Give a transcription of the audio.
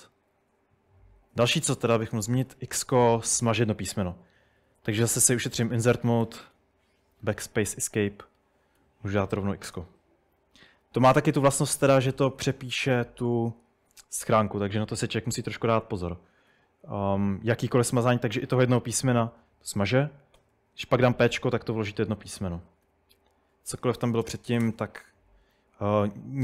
Další, co teda bych mohl zmínit, X-ko smaže jedno písmeno. Takže zase si ušetřím insert mode, backspace, escape, můžu dát rovnou X-ko. To má taky tu vlastnost teda, že to přepíše tu schránku, takže na to se člověk musí trošku dát pozor. Jakýkoliv smazání, takže i toho jednoho písmena to smaže. Když pak dám Pčko, tak to vloží to jedno písmeno. Cokoliv tam bylo předtím, tak